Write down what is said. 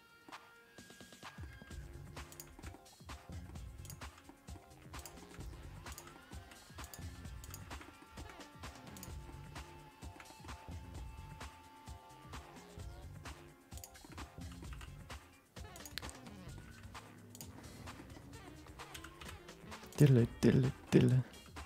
Dille.